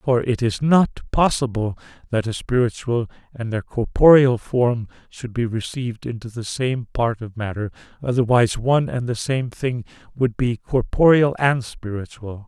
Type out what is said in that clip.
For it is not possible that a spiritual and a corporeal form should be received into the same part of matter, otherwise one and the same thing would be corporeal and spiritual.